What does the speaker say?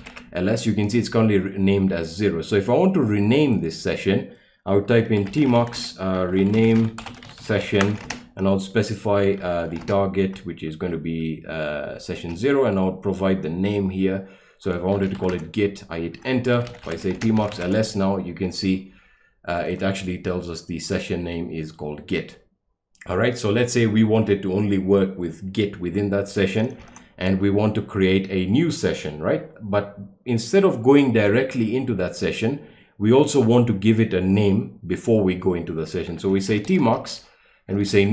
ls, you can see it's currently named as 0. So if I want to rename this session, I would type in tmux rename session, and I'll specify the target, which is going to be session 0, and I'll provide the name here. So if I wanted to call it git, I hit enter. If I say tmux ls now, you can see it actually tells us the session name is called git. All right, so let's say we wanted to only work with git within that session, and we want to create a new session, right? But instead of going directly into that session, we also want to give it a name before we go into the session. So we say tmux, and we say